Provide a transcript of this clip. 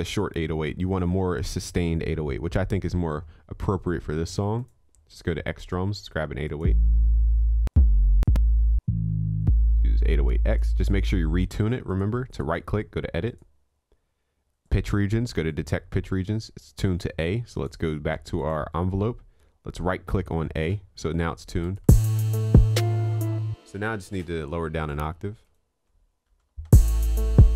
a short 808. You want a more sustained 808, which I think is more appropriate for this song. Just go to X drums, let's grab an 808. Use 808X. Just make sure you retune it. Remember to right click, go to edit. Pitch regions, go to detect pitch regions. It's tuned to A. So let's go back to our envelope. Let's right click on A. So now it's tuned. So now I just need to lower it down an octave.